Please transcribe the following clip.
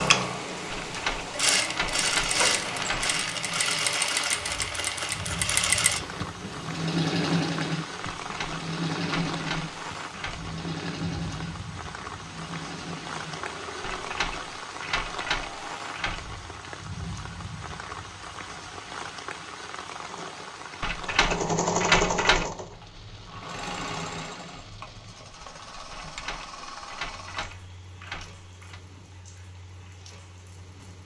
(no speech)